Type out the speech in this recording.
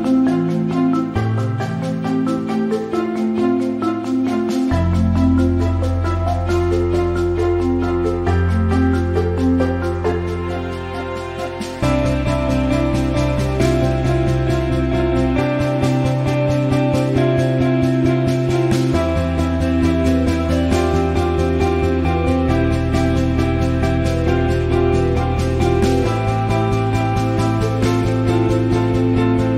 (no speech)